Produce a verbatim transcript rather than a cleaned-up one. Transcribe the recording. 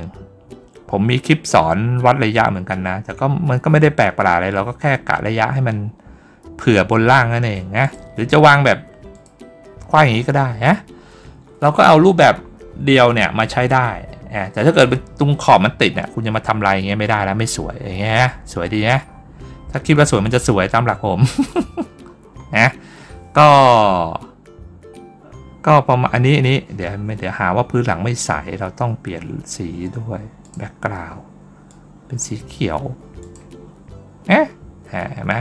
ผมมีคลิปสอนวัดระยะเหมือนกันนะแต่ก็มันก็ไม่ได้แปลกประหลาดอะไรเราก็แค่กะระยะให้มันเผื่อบนล่างนั่นเองนะหรือจะวางแบบคว้างอย่างนี้ก็ได้นะเราก็เอารูปแบบเดียวเนี่ยมาใช้ได้แต่ถ้าเกิดตรงขอบมันติดเนี่ยคุณจะมาทำลายอย่างเงี้ยไม่ได้แล้วไม่สวยอย่างเงี้ยสวยดีนะถ้าคิดว่าสวยมันจะสวยตามหลักผมนะก็ก็ประมาณอันนี้อันนี้เดี๋ยวไม่เดี๋ยวหาว่าพื้นหลังไม่ใสเราต้องเปลี่ยนสีด้วยแบ็คกราวด์เป็นสีเขียวเอ๊ะเห็นไหม